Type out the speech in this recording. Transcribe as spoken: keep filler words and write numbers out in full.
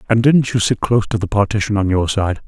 And didn't you sit close to the partition on your side?